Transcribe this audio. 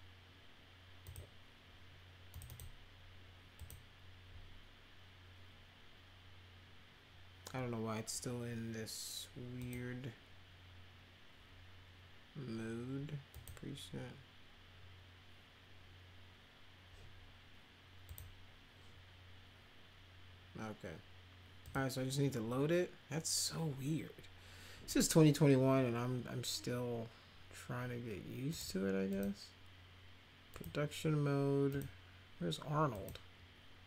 I don't know why it's still in this weird mode preset. Okay. Alright, so I just need to load it. That's so weird. This is 2021 and I'm still trying to get used to it, I guess. Production mode. Where's Arnold?